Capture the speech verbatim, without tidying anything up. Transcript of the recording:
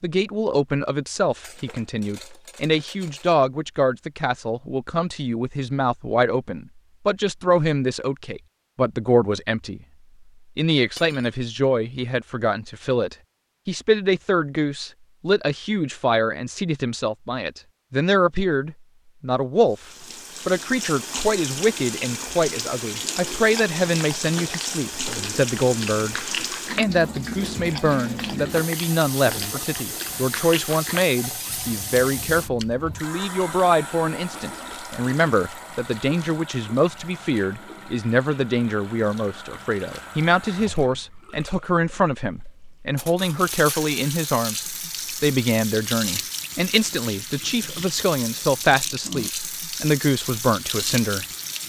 The gate will open of itself," he continued, "and a huge dog which guards the castle will come to you with his mouth wide open. But just throw him this oatcake." But the gourd was empty. In the excitement of his joy, he had forgotten to fill it. He spitted a third goose, lit a huge fire, and seated himself by it. Then there appeared, not a wolf, but a creature quite as wicked and quite as ugly. "I pray that heaven may send you to sleep," said the golden bird, "and that the goose may burn, so that there may be none left for Titty. Your choice once made, be very careful never to leave your bride for an instant, and remember that the danger which is most to be feared is never the danger we are most afraid of." He mounted his horse and took her in front of him, and holding her carefully in his arms, they began their journey. And instantly the chief of the scullions fell fast asleep, and the goose was burnt to a cinder.